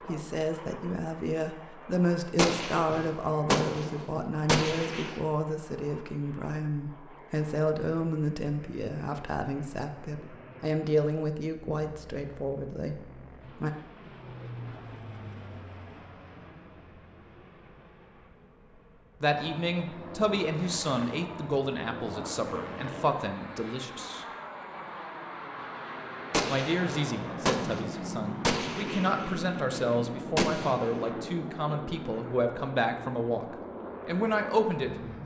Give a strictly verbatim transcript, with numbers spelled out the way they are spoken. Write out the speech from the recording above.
He says that you have here the most ill-starred of all those who fought nine years before the city of King Priam, and sailed home in the tenth year after having sacked it. I am dealing with you quite straightforwardly. My That evening, Tubby and his son ate the golden apples at supper and thought them delicious. "My dear Zizi," said Tubby's son, "we cannot present ourselves before my father like two common people who have come back from a walk." And when I opened it,